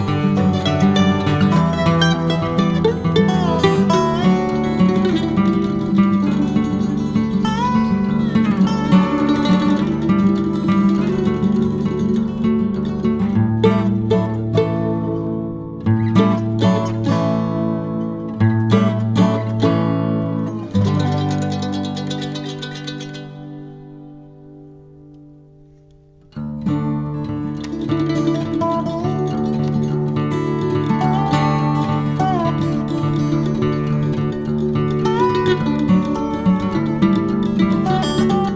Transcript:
(no speech)